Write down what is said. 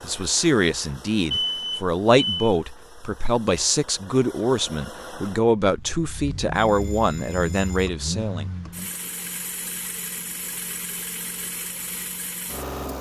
This was serious indeed, for a light boat, propelled by 6 good oarsmen, would go about 2 feet to hour 1 at our then rate of sailing.